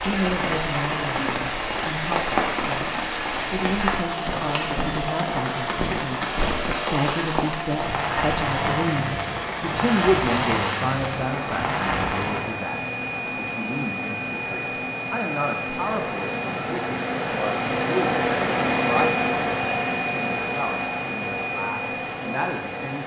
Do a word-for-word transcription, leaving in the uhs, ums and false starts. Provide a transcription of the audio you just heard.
We heard of it now and helped that way. It indicated the car that he did not find instantly, but staggered a few steps, clutching at the wing. The Tin Woodman gave a sigh of satisfaction and lowered his axe, which he leaned against the tree. I am not as powerful as the wicked, but the good, and that is the same